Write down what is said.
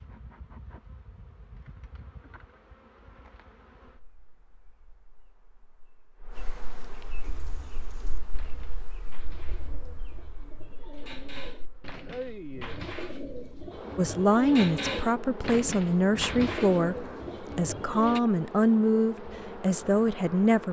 Was lying in its proper place on the nursery floor, as calm and unmoved as though it had never